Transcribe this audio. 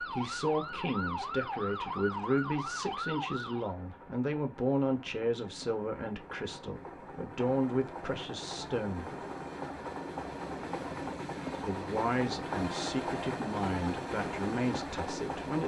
He saw kings decorated with rubies 6 inches long, and they were borne on chairs of silver and crystal, adorned with precious stone. The wise and secretive mind that remains tacit when